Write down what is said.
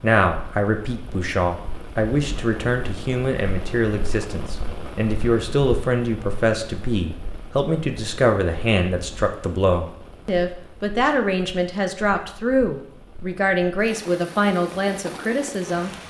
Now, I repeat, Bouchon, I wish to return to human and material existence, and if you are still the friend you profess to be, help me to discover the hand that struck the blow. But that arrangement has dropped through, regarding Grace with a final glance of criticism.